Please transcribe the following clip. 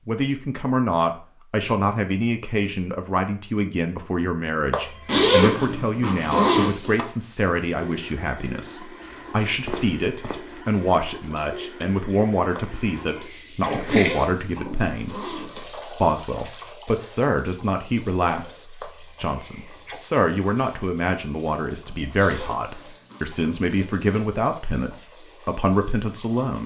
Whether you can come or not, I shall not have any occasion of writing to you again before your marriage, and therefore tell you now that with great sincerity I wish you happiness. I should feed it, and wash it much, and with warm water to please it, not with cold water to give it pain. Boswell. But, sir, does not heat relax? Johnson. Sir, you are not to imagine the water is to be very hot. Your sins may be forgiven without penance, upon repentance alone.